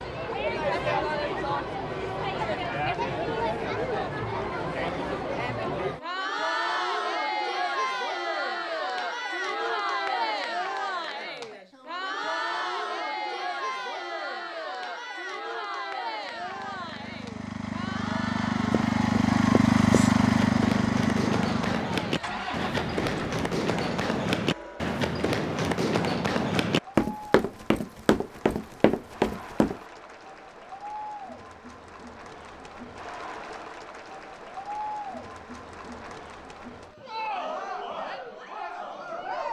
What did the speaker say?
(no speech)